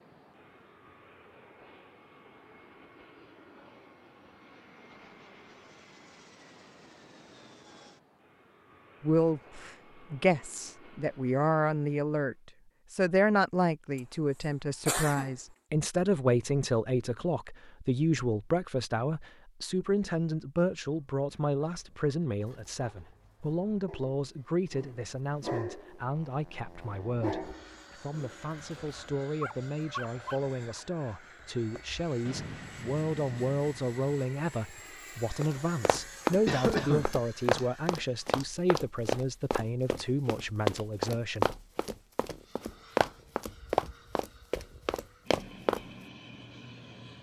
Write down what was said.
will guess that we are on the alert, so they're not likely to attempt a surprise. Instead of waiting till 8 o'clock, the usual breakfast hour, Superintendent Birchall brought my last prison meal at 7. Prolonged applause greeted this announcement, and I kept my word. From the fanciful story of the Magi following a star, to Shelley's "World on worlds are rolling ever," what an advance! No doubt the authorities were anxious to save the prisoners the pain of too much mental exertion.